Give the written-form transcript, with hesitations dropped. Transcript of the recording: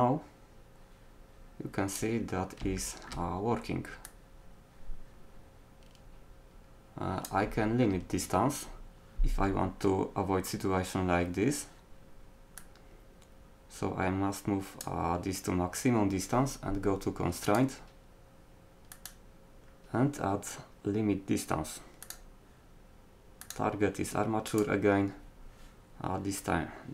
Now you can see that is working. I can limit distance if I want to avoid situation like this. So I must move this to maximum distance and go to constraint and add limit distance. Target is armature again, this time